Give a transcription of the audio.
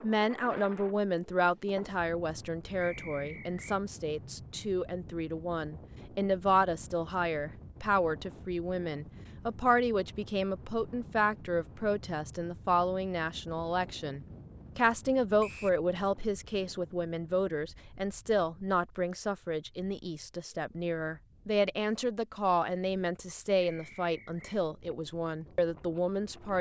Men outnumber women throughout the entire Western Territory, in some states 2 and 3 to 1, in Nevada still higher. Power to free women, a party which became a potent factor of protest in the following national election. Casting a vote for it would help his case with women voters and still not bring suffrage in the East a step nearer. They had answered the call and they meant to stay in the fight until it was won. That the Woman's Party